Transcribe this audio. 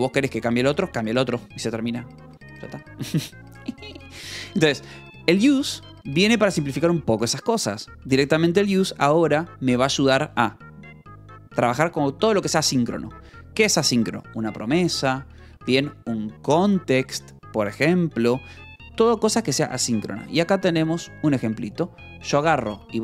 Vos querés que cambie el otro y se termina. Ya está. Entonces, el use viene para simplificar un poco esas cosas. Directamente el use ahora me va a ayudar a trabajar con todo lo que sea asíncrono. ¿Qué es asíncrono? Una promesa, bien, un context, por ejemplo. Todo cosas que sea asíncrona. Y acá tenemos un ejemplito. Yo agarro y